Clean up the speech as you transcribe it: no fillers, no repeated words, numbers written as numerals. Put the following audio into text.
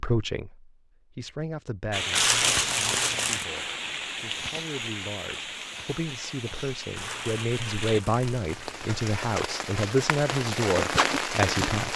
approaching. He sprang off the bed and it was tolerably large, hoping to see the person who had made his way by night into the house and had listened at his door as he passed.